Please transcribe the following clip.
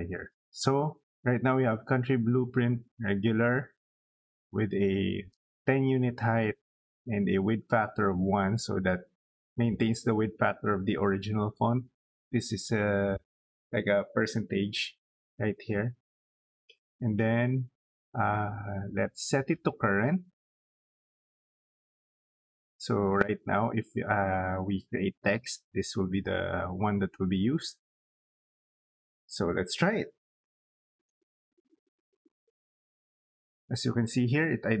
here. So right now we have country blueprint regular with a 10 unit height and a width factor of 1, so that maintains the width factor of the original font. This is like a percentage right here. And then let's set it to current. So right now, if we create text, this will be the one that will be used. So let's try it. As you can see here, it